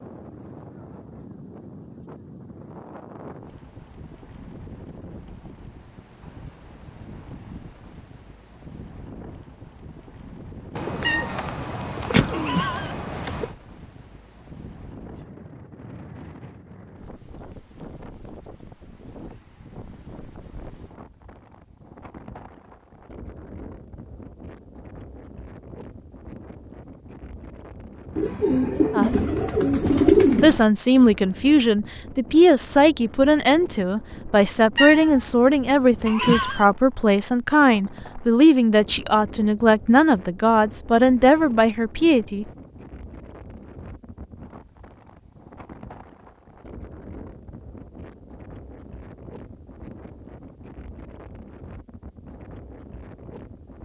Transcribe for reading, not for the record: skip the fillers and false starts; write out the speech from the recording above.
This unseemly confusion the pious Psyche put an end to by separating and sorting everything to its proper place and kind, believing that she ought to neglect none of the gods, but endeavor by her piety